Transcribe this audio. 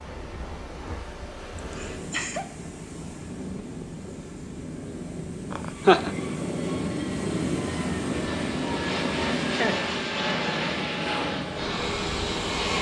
(no speech)